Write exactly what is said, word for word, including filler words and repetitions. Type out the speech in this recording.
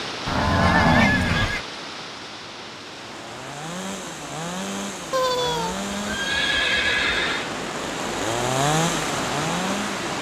(no speech)